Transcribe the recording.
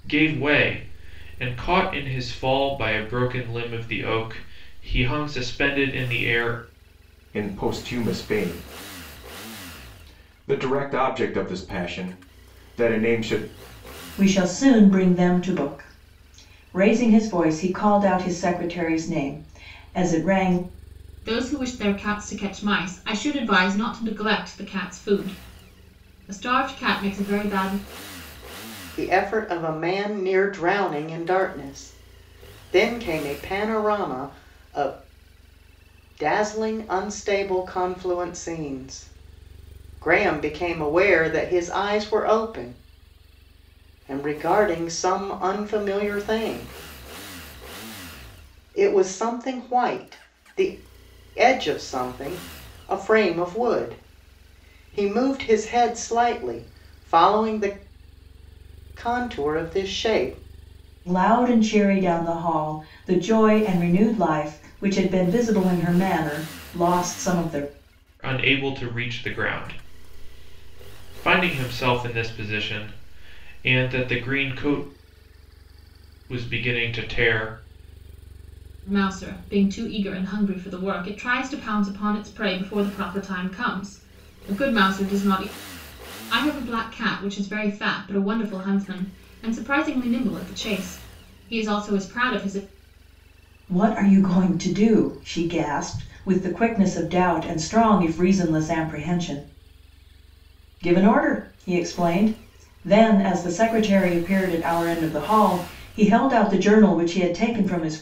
gave way, and caught in his fall by a broken limb of the oak, he hung suspended in the air in posthumous fame. The direct object of this passion, that a name should... We shall soon bring them to book. Raising his voice, he called out his secretary's name. As it rang, those who wish their cats to catch mice, I should advise not to neglect the cat's food. A starved cat makes a very bad... The effort of a man near drowning in darkness. Then came a panorama of dazzling, unstable, confluent scenes. Graham became aware that his eyes were open and regarding some unfamiliar thing. It was something white, the edge of something, a frame of wood. He moved his head slightly, following the contour of this shape. Loud and cheery down the hall, the joy and renewed life which had been visible in her manner lost some of their... Unable to reach the ground. Finding himself in this position, and that the green coat was beginning to tear. Mouser, being too eager and hungry for the work, it tries to pounce upon its prey before the proper time comes. A good mouser does not eat. I have a black cat which is very fat but a wonderful huntsman, and surprisingly nimble at the chase. He is also as proud of his... What are you going to do? She gasped, with the quickness of doubt and strong if reasonless apprehension. Give an order, he explained. Then, as the secretary appeared at our end of the hall, he held out the journal which he had taken from his